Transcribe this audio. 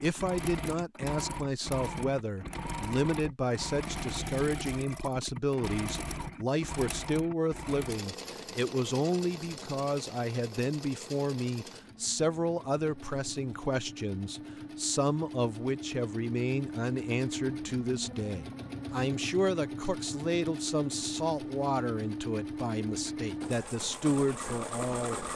If I did not ask myself whether, limited by such discouraging impossibilities, life were still worth living, it was only because I had then before me several other pressing questions, some of which have remained unanswered to this day. I'm sure the cooks ladled some salt water into it by mistake, that the steward for all